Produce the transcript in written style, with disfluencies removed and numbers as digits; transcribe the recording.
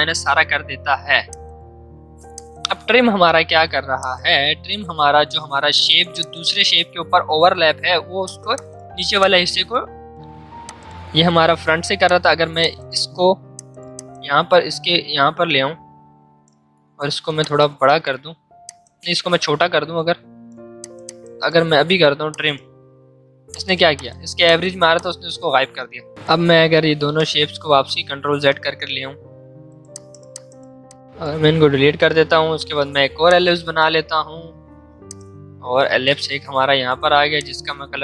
Minus सारा कर देता है। अब ट्रिम हमारा क्या कर रहा है, ट्रिम हमारा जो हमारा शेप जो दूसरे शेप के ऊपर ओवरलैप है वो उसको नीचे वाले हिस्से को ये हमारा फ्रंट से कर रहा था। अगर मैं इसको यहाँ पर इसके यहाँ पर ले आऊँ और इसको मैं थोड़ा बड़ा कर दूँ, नहीं इसको मैं छोटा कर दूँ, अगर मैं अभी करता हूँ ट्रिम, इसने क्या किया, इसके एवरेज में आ रहा था उसने उसको गायब कर दिया। अब मैं अगर ये दोनों शेप्स को वापसी कंट्रोल Z कर ले आऊँ और मैं इनको डिलीट कर देता हूँ, उसके बाद मैं एक और एलिप्स बना लेता हूँ और एलिप्स एक हमारा यहाँ पर आ गया जिसका मैं कलर